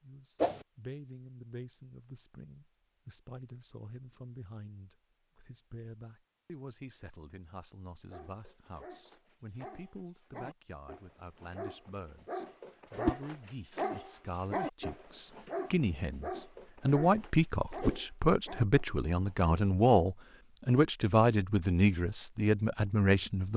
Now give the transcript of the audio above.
He was bathing in the basin of the spring. The spider saw him from behind, with his bare back. Was he settled in Hasselnoss's vast house, when he peopled the backyard with outlandish birds, Barbary geese with scarlet cheeks, guinea hens, and a white peacock which perched habitually on the garden wall, and which divided with the negress the admiration of the